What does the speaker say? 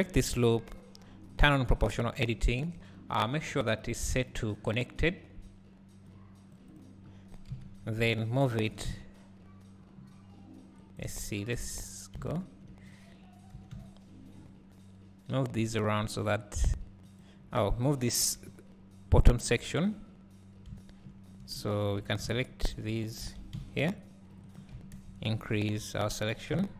check this loop, turn on proportional editing, make sure that it's set to connected, then move it. Let's go. Move these around so that move this bottom section, so we can select these here, increase our selection,